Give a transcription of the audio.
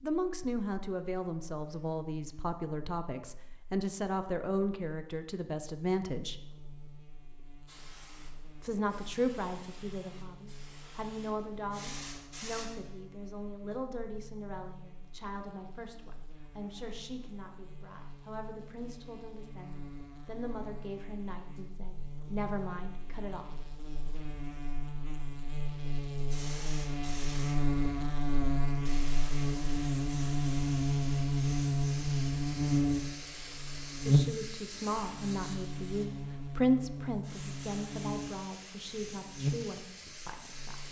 The monks knew how to avail themselves of all these popular topics and to set off their own character to the best advantage. "'Twas not the true bride," said he to the father. "Have you no other daughter?" "No," said he, "there is only a little dirty Cinderella here, the child of my first wife. I am sure she cannot be the bride." However, the prince told him to send her. Then the mother gave her a knife and said, "Never mind, cut it off." The shoe was too small and not made for you. Prince, prince, this is again for thy bride, for she is not the true one who sits by thy side.